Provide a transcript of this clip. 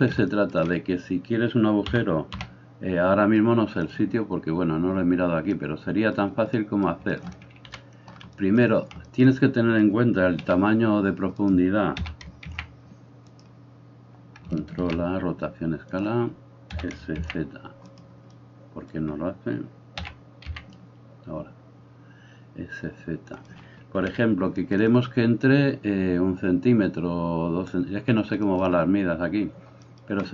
Se trata de que si quieres un agujero, ahora mismo no sé el sitio porque bueno, no lo he mirado aquí, pero sería tan fácil como hacer. Primero, tienes que tener en cuenta el tamaño de profundidad. Controla, rotación, escala, SZ. ¿Por qué no lo hace? Ahora, SZ. Por ejemplo, que queremos que entre 1 centímetro o 2 centímetros. Es que no sé cómo van las medidas aquí. Pero